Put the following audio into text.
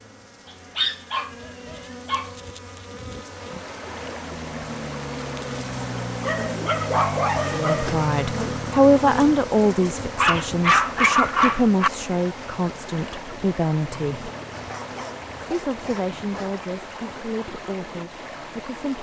Pride. However, under all these fixations, the shopkeeper must show constant urbanity. These observations are addressed equally to authors, because